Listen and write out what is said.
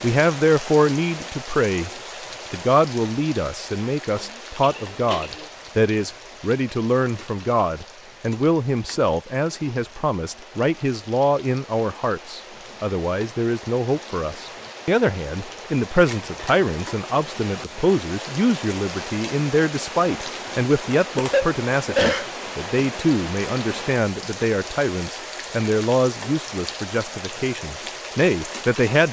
We have therefore need to pray that God will lead us and make us taught of God, that is, ready to learn from God, and will himself, as he has promised, write his law in our hearts. Otherwise there is no hope for us. On the other hand, in the presence of tyrants and obstinate opposers, use your liberty in their despite, and with the utmost pertinacity, that they too may understand that they are tyrants, and their laws useless for justification. Nay, that they had